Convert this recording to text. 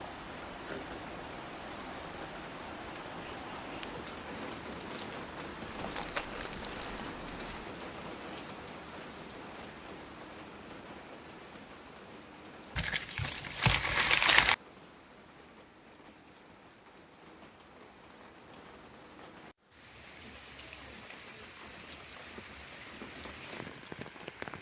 (no speech)